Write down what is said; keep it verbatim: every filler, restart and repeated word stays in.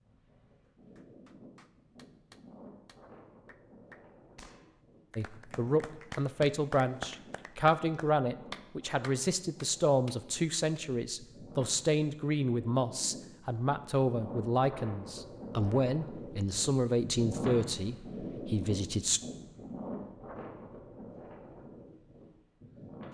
The rook and the fatal branch, carved in granite, which had resisted the storms of two centuries, though stained green with moss and mapped over with lichens. And when, in the summer of eighteen thirty, he visited